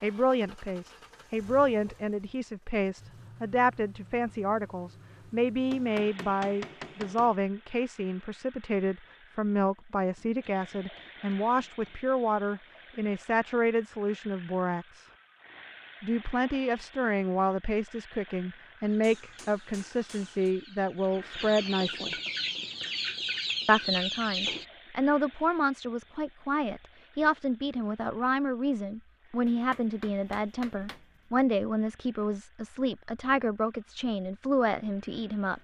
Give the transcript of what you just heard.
A brilliant paste. A brilliant and adhesive paste, adapted to fancy articles, may be made by dissolving casein precipitated from milk by acetic acid and washed with pure water in a saturated solution of borax. Do plenty of stirring while the paste is cooking and make of consistency that will spread nicely. Often unkind, and though the poor monster was quite quiet, he often beat him without rhyme or reason when he happened to be in a bad temper. One day, when this keeper was asleep, a tiger broke its chain and flew at him to eat him up.